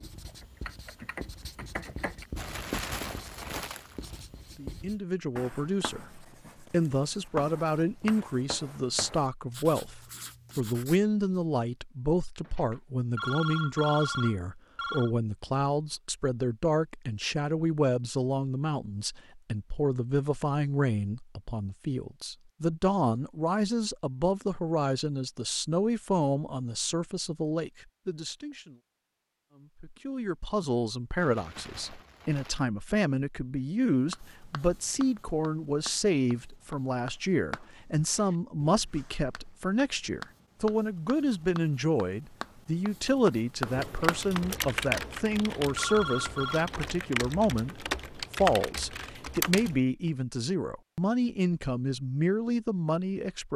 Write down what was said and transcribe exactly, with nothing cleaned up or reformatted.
the individual producer, and thus has brought about an increase of the stock of wealth. For the wind and the light both depart when the gloaming draws near, or when the clouds spread their dark and shadowy webs along the mountains and pour the vivifying rain upon the fields. The dawn rises above the horizon as the snowy foam on the surface of a lake. The distinction of peculiar puzzles and paradoxes. In a time of famine it could be used, but seed corn was saved from last year, and some must be kept for next year. So when a good has been enjoyed, the utility to that person of that thing or service for that particular moment falls. It may be even to zero. Money income is merely the money expressed